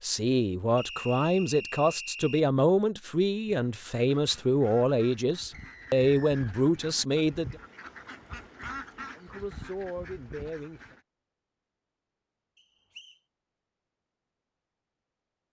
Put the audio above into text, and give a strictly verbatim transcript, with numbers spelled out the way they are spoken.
See what crimes it costs to be a moment free and famous through all ages. Day when Brutus made the a sword in bearing.